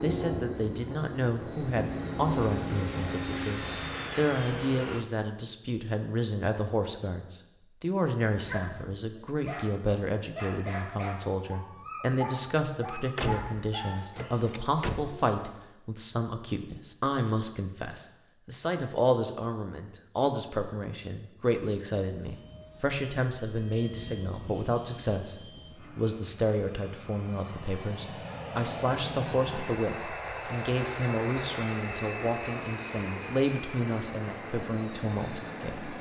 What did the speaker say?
They said that they did not know who had authorized the movements of the troops. Their idea was that a dispute had arisen at the Horse Guards. The ordinary sapper is a great deal better educated than the common soldier, and they discussed the particular conditions of the possible fight with some acuteness. I must confess, the sight of all this armament, all this preparation, greatly excited me. Fresh attempts have been made to signal, but without success, was the stereotyped formula of the papers. I slashed the horse with the whip, and gave him a loose rein until walking insane lay between us and the quivering tumult.